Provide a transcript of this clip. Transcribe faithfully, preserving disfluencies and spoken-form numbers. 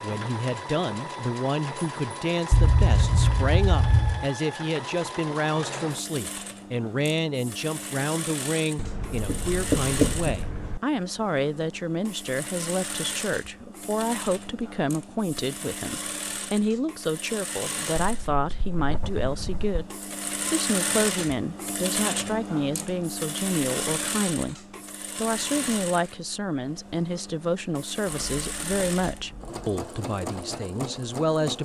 When he had done, the one who could dance the best sprang up, as if he had just been roused from sleep, and ran and jumped round the ring in a queer kind of way. I am sorry that your minister has left his church, for I hope to become acquainted with him. And he looked so cheerful that I thought he might do Elsie good. This new clergyman does not strike me as being so genial or kindly, though I certainly like his sermons and his devotional services very much. To buy these things, as well as to